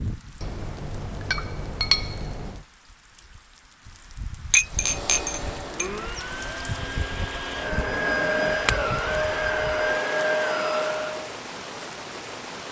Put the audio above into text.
(no speech)